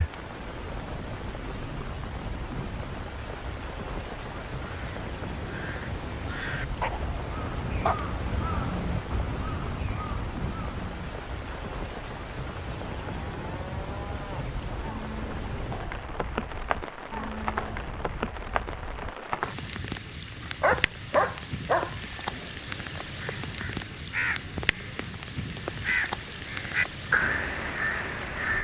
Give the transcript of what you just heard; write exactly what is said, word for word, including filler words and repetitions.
(no speech)